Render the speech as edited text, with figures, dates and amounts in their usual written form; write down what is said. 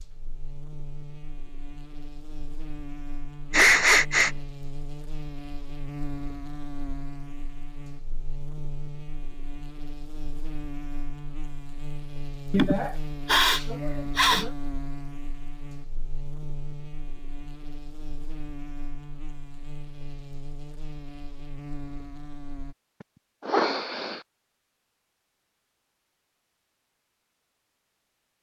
Get back.